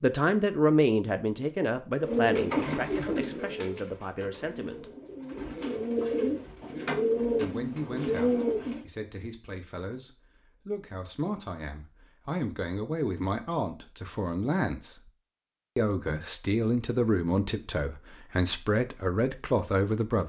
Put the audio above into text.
The time that remained had been taken up by the planning of practical expressions of the popular sentiment. And when he went out, he said to his playfellows, "Look how smart I am. I am going away with my aunt to foreign lands." The ogre steal into the room on tiptoe and spread a red cloth over the brothers.